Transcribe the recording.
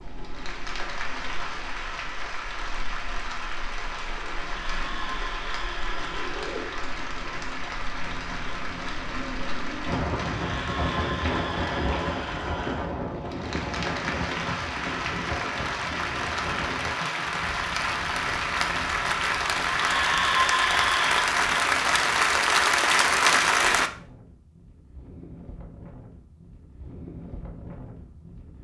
(no speech)